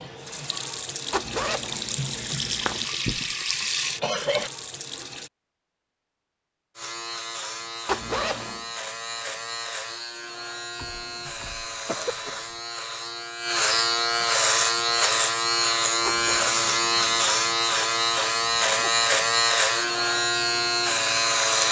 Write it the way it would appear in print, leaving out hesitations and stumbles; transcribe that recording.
(no speech)